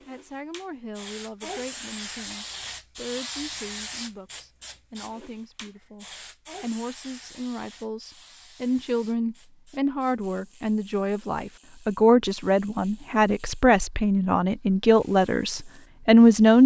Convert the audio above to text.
At Sagamore Hill we loved a great many things, birds and trees and books and all things beautiful, and horses and rifles and children and hard work and the joy of life. A gorgeous red one had "Express" painted on it in gilt letters, and was known